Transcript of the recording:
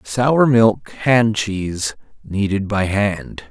Sour milk hand cheese, kneaded by hand.